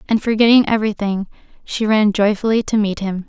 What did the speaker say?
and forgetting everything, she ran joyfully to meet him.